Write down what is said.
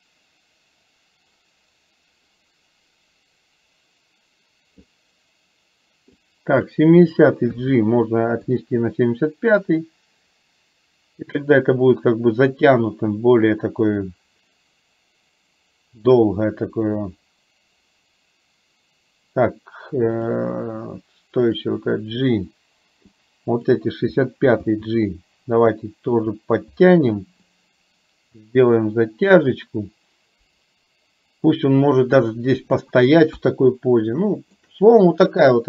Так, 70-й G можно отнести на 75-й. И тогда это будет как бы затянутым, более такое долгое такое. Так, что еще? Вот это G. Вот эти 65-й G. Давайте тоже подтянем. Сделаем затяжечку. Пусть он может даже здесь постоять в такой позе. Ну, словом, вот такая вот